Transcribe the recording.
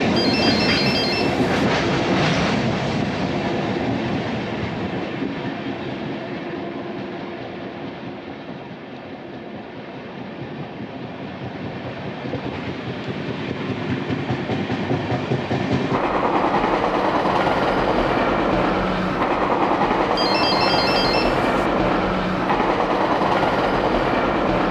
(no speech)